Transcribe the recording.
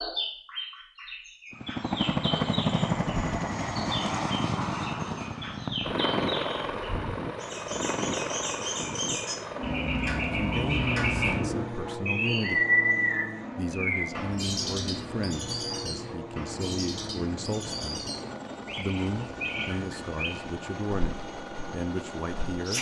These are his enemies or his friends, as he conciliates or insults them. The moon and the stars which adorn it, and which light the earth,